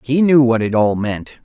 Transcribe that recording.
He knew what it all meant.